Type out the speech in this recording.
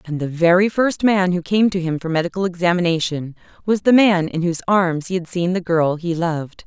And the very first man who came to him for medical examination was the man in whose arms he had seen the girl he loved.